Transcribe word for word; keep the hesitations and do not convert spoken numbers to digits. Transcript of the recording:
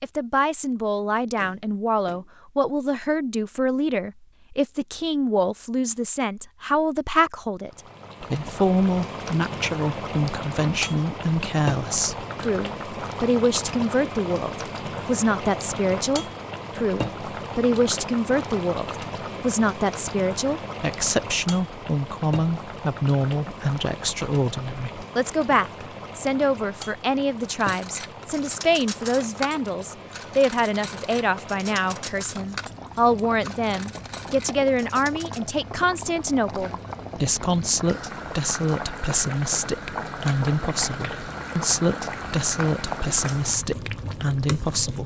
If the bison bull lie down and wallow, what will the herd do for a leader? If the king wolf lose the scent, how will the pack hold it? Informal, natural, unconventional and careless. True, but he wished to convert the world. Was not that spiritual? True, but he wished to convert the world. Was not that spiritual? Exceptional, uncommon, abnormal and extraordinary. Let's go back. Send over for any of the tribes. Send to Spain for those Vandals. They have had enough of Adolf by now, curse him. I'll warrant them. Get together an army and take Constantinople. Disconsolate, desolate, pessimistic, and impossible. Disconsolate, desolate, pessimistic, and impossible.